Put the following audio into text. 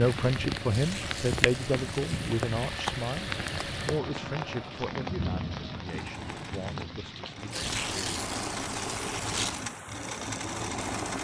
No friendship for him, said Lady Delacour, with an arch smile. Nor is friendship for every man in this creation, one Augustus